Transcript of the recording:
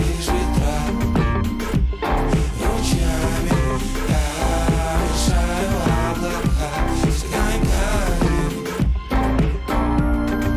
(no speech)